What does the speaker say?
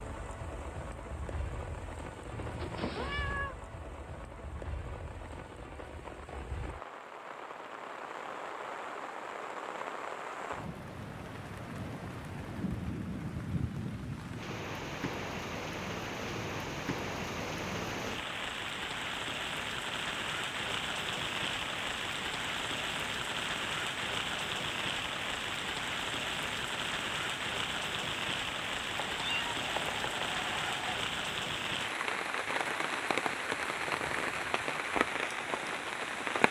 (no speech)